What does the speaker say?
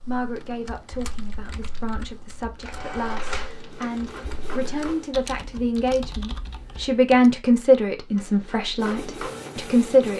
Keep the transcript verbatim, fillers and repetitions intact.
Margaret gave up talking about this branch of the subject at last, and, returning to the fact of the engagement, she began to consider it in some fresh light, to consider it